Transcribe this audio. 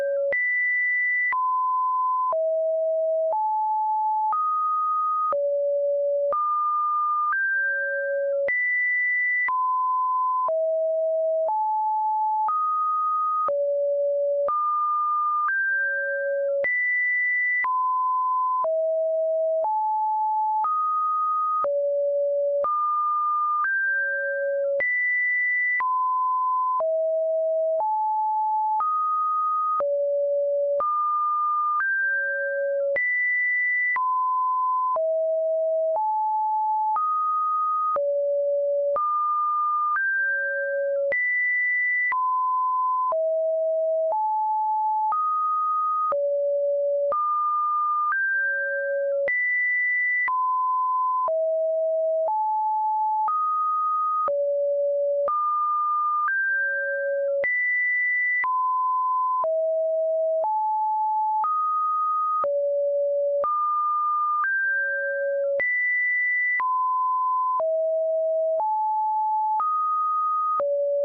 (no speech)